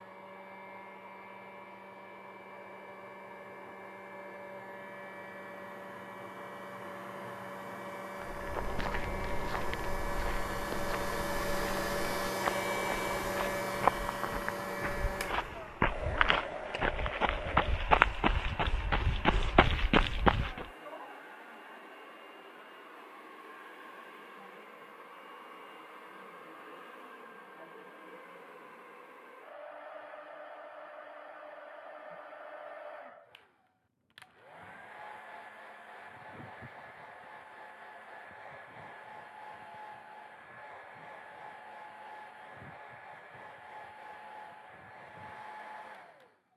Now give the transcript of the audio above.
(no speech)